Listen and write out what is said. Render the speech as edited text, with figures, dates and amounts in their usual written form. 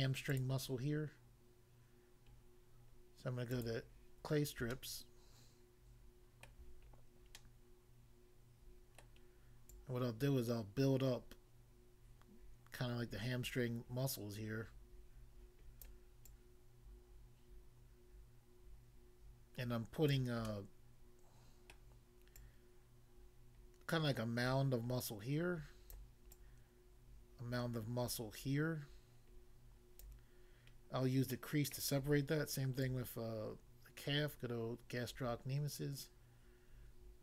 hamstring muscle here. So I'm going to go to clay strips. And what I'll do is I'll build up kind of like the hamstring muscles here. And I'm putting kind of like a mound of muscle here, a mound of muscle here. I'll use the crease to separate that. Same thing with the calf, good old gastrocnemius.